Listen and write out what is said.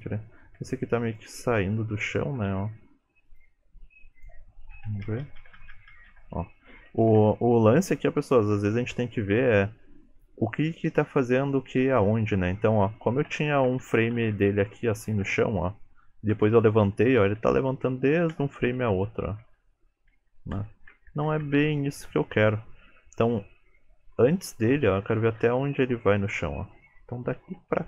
Esse aqui tá meio que saindo do chão, né, ó. Vamos ver. Ó. O lance aqui, pessoas, às vezes a gente tem que ver o que tá fazendo o que aonde, né. Então, ó, como eu tinha um frame dele aqui assim no chão, ó. Depois eu levantei, ó, ele tá levantando desde um frame a outro, ó. Né? Não é bem isso que eu quero. Então, antes dele, ó, eu quero ver até onde ele vai no chão, ó. Então daqui pra